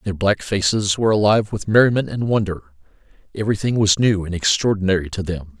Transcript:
Their black faces were alive with merriment and wonder. Everything was new and extraordinary to them.